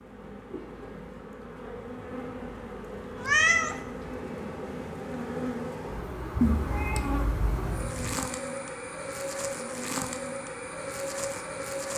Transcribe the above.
(no speech)